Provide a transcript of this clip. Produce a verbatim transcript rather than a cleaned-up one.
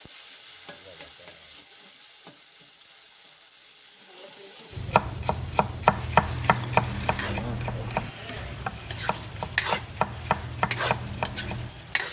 (no speech)